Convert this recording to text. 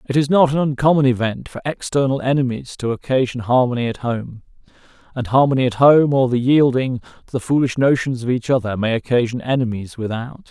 It is not an uncommon event for external enemies to occasion harmony at home, and harmony at home or the yielding to the foolish notions of each other may occasion enemies without.